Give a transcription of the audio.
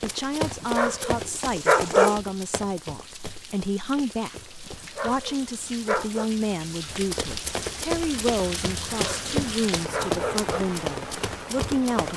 The child's eyes caught sight of the dog on the sidewalk, and he hung back, watching to see what the young man would do to it. Terry rose and crossed 2 rooms to the front window, looking out